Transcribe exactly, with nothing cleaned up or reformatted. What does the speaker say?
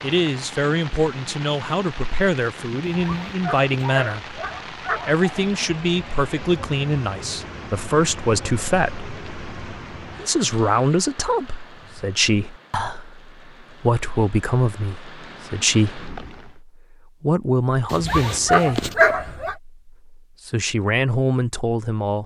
It is very important to know how to prepare their food in an inviting manner. Everything should be perfectly clean and nice. The first was too fat. "This is round as a tub," said she. "What will become of me?" said she. "What will my husband say?" So she ran home and told him all.